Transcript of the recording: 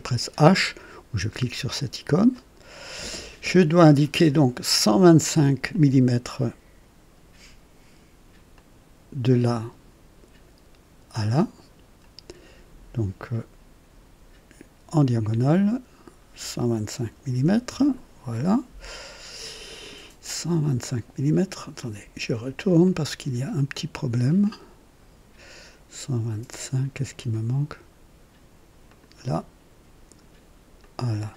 presse H, où je clique sur cette icône. Je dois indiquer donc 125 mm de là à là, donc en diagonale, 125 mm, voilà, 125 mm, attendez, je retourne parce qu'il y a un petit problème, 125, qu'est-ce qui me manque? Là, voilà.